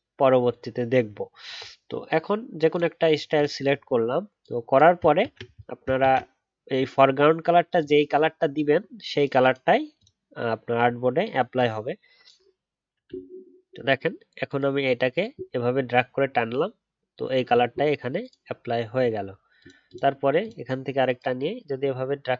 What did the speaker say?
পরবর্তীতে দেখব। তো এখন যে কোনো একটা স্টাইল সিলেক্ট করলাম। তো করার পরে আপনারা এই ফরগ্রাউন্ড কালারটা যেই কালারটা দিবেন সেই কালারটাই আপনার আর্টবোর্ডে অ্যাপ্লাই হবে। তো দেখেন এখন আমি এটাকে এভাবে ড্র্যাগ করে টানলাম, তো এই কালারটাই এখানে অ্যাপ্লাই হয়ে গেল। তারপরে এখান থেকে আরেকটা নিয়ে যদি এভাবে ড্র্যাগ